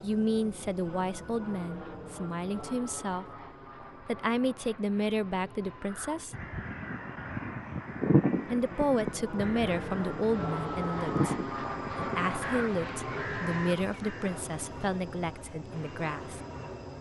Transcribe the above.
"You mean," said the wise old man, smiling to himself, "that I may take the mirror back to the princess?" And the poet took the mirror from the old man and looked. And as he looked, the mirror of the princess fell neglected in the grass.